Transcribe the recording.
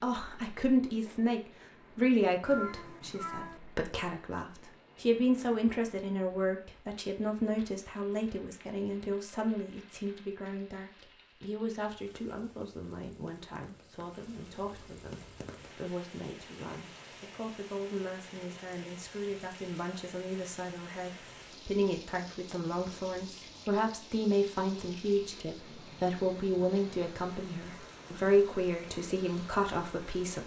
"Oh, I couldn't eat snake. Really I couldn't," she said. But Kadok laughed. She had been so interested in her work that she had not noticed how late it was getting until suddenly it seemed to be growing dark. He was after 2 uncles of mine one time, saw them and talked with them, but was made to run. He caught the golden mask in his hand and screwed it up in bunches on either side of her head, pinning it tight with some long thorns. Perhaps Dee may find some fugitive that will be willing to accompany her. Very queer to see him cut off a piece of